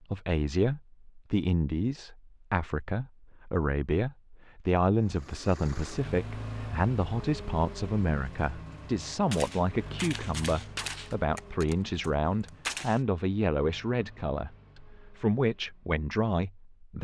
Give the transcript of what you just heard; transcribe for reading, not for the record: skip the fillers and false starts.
of Asia, the Indies, Africa, Arabia, the islands of the Southern Pacific, and the hottest parts of America. It is somewhat like a cucumber, about 3 inches round and of a yellowish red colour, from which, when dry,